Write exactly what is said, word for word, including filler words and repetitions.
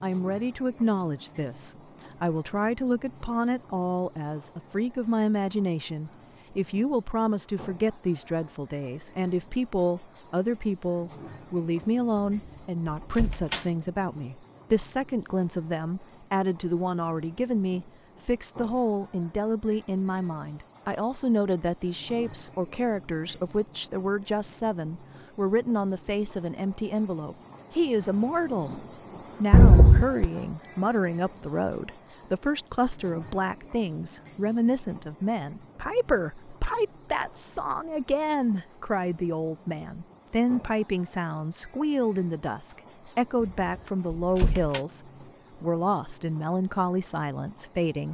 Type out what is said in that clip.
I'm ready to acknowledge this. I will try to look upon it all as a freak of my imagination. If you will promise to forget these dreadful days, and if people, other people, will leave me alone and not print such things about me. This second glimpse of them, added to the one already given me, fixed the whole indelibly in my mind. I also noted that these shapes, or characters, of which there were just seven, were written on the face of an empty envelope. He is immortal! Now, hurrying, muttering up the road, the first cluster of black things, reminiscent of men. "Piper, pipe that song again!" cried the old man. Then piping sounds squealed in the dusk, echoed back from the low hills, were lost in melancholy silence, fading.